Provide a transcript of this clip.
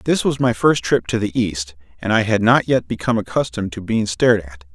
This was my first trip to the East, and I had not yet become accustomed to being stared at.